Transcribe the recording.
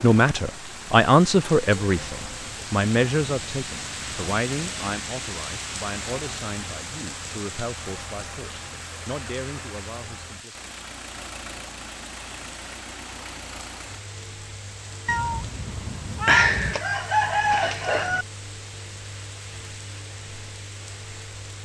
No matter, I answer for everything. My measures are taken, providing I am authorized by an order signed by you to repel force by force, not daring to avow his complicity.